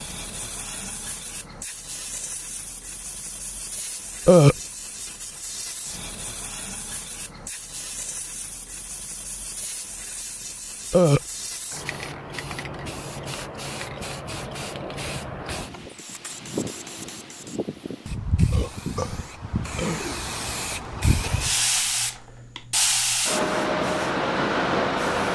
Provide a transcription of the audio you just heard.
(no speech)